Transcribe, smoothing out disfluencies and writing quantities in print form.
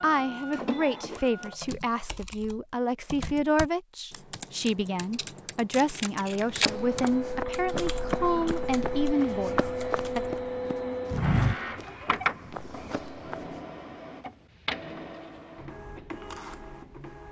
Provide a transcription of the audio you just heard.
"I have a great favor to ask of you, Alexey Feodorovitch," she began, addressing Alyosha with an apparently calm and even voice.